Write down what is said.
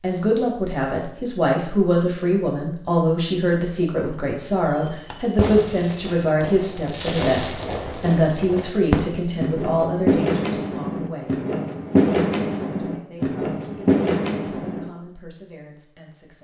As good luck would have it, his wife, who was a free woman, although she heard the secret with great sorrow, had the good sense to regard his step for the best, and thus he was free to contend with all other dangers along the way. They prosecuted common perseverance and success.